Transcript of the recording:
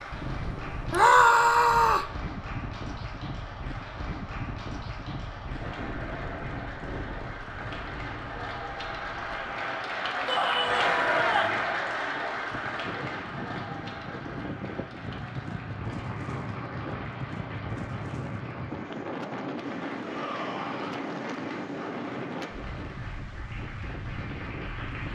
Ah!